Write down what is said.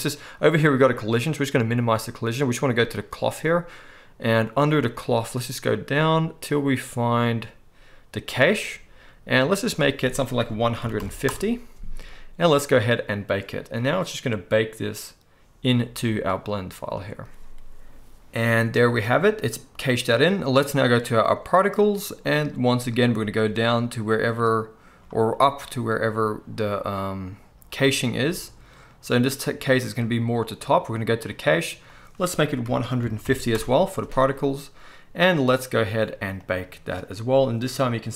Over here we've got a collision, so we're just going to minimize the collision. We just want to go to the cloth here, and under the cloth, let's just go down till we find the cache, and let's just make it something like 150, and let's go ahead and bake it. And now it's just going to bake this into our blend file here. And there we have it, it's cached that in. Let's now go to our particles, and once again we're going to go down to wherever, or up to wherever the caching is. So in this case it's going to be more at the top. We're going to go to the cache. Let's make it 150 as well for the particles, and let's go ahead and bake that as well. And this time you can